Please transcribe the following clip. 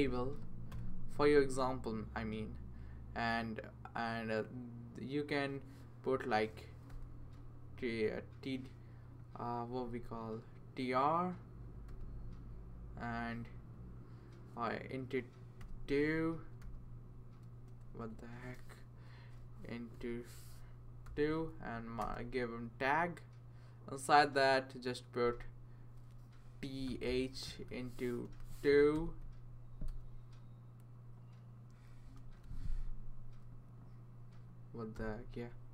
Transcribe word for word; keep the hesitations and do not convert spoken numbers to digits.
table for your example, I mean, and and uh, you can put like t, uh, t uh, what we call tr and uh, into two, what the heck, into two, and my give them tag. Inside that, just put th into two, what the heck, yeah.